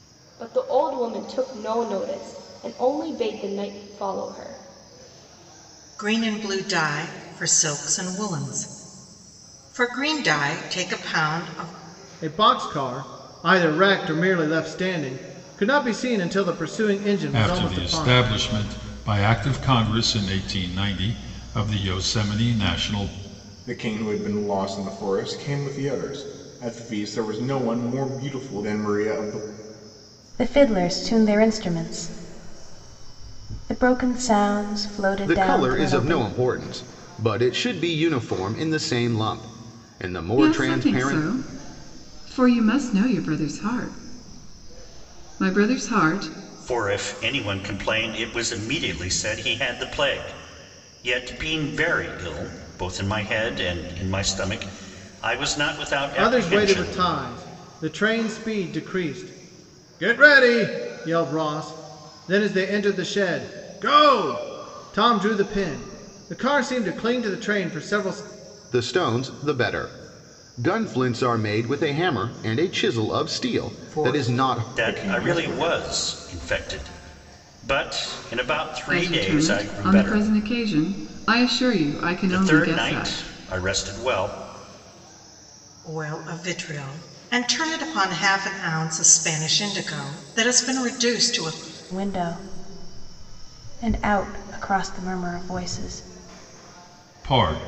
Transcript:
But the old woman took no notice, and only bade the knight follow her. Green and blue dye for silks and woolens. For green dye, take a pound of... A boxcar, either wrecked or merely left standing, could not be seen until the pursuing engine was almost upon. After the establishment by Act of Congress in 1890 of the Yosemite National... The king who had been lost in the forest came with the others. At the feast there was no one more beautiful than Maria of the fiddlers tuned their instruments. The broken sounds floated down. The color is of no importance, but it should be uniform in the same lump. And the more transparent... I think so. For you must know your brother's heart. My brother's heart... For if anyone complained, it was immediately said he had the plague. Yet being very ill, both in my head and in my stomach, I was not without apprehension. Others waited with ties. The train's speed decreased. "Get ready!" yelled Ross. Then as they entered the shed, "Go!" Tom drew the pin. The car seemed to cling to the train for several... The stones, the better. Gun flints are made with a hammer and a chisel of steel that is not... That I really was infected. But in about 3 days I grew better. On the present occasion, I assure you I can only guess that. The third night I rested well. Oil of vitriol. And turn it upon ½ an ounce of Spanish indigo that has been reduced to a window, and out across the murmur of voices. Part